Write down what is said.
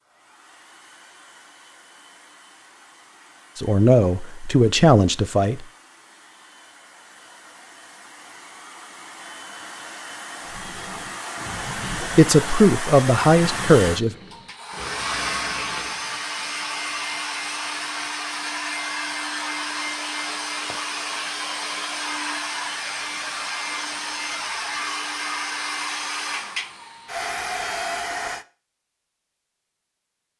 or no to a challenge to fight. It's a proof of the highest courage if